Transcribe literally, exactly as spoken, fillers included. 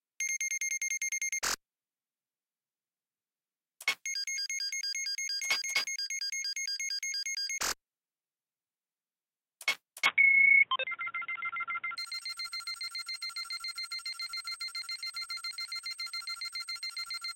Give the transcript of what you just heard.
(no speech)